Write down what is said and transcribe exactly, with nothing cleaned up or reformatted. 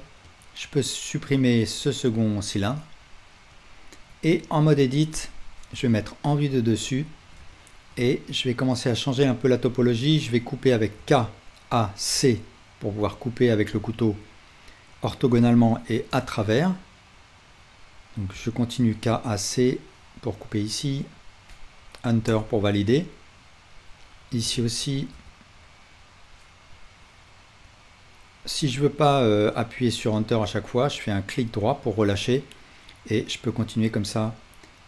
Je peux supprimer ce second cylindre. Et en mode Edit, je vais mettre en vue de dessus. Et je vais commencer à changer un peu la topologie. Je vais couper avec K, A, C pour pouvoir couper avec le couteau orthogonalement et à travers. Donc je continue K, A, C pour couper ici. Enter pour valider. Ici aussi. Si je ne veux pas euh, appuyer sur Enter à chaque fois, je fais un clic droit pour relâcher. Et je peux continuer comme ça